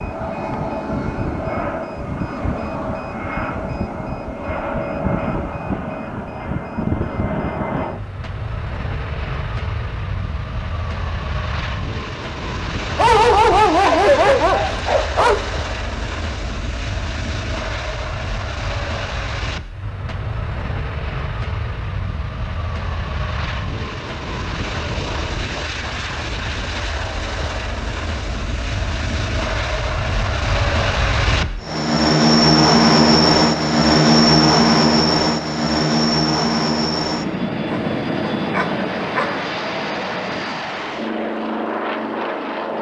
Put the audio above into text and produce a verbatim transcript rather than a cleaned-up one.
(no speech)